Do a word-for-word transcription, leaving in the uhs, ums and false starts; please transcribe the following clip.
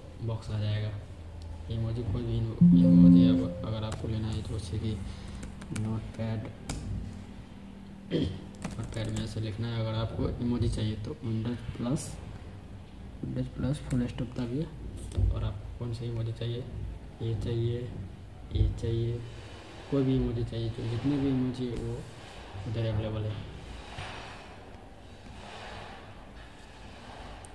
Box आ जाएगा। Emoji कोई भी इमोजी अब अगर आपको लेना है तो जैसे कि नोट पैड नोट पैड में ऐसे लिखना है। अगर आपको इमोजी चाहिए तो Windows plus Windows plus full stop दबिए और आपको कौन सा इमोजी चाहिए, ये चाहिए, ये चाहिए, कोई भी इमोजी चाहिए, जो जितने भी इमोजी है वो उधर अवेलेबल है।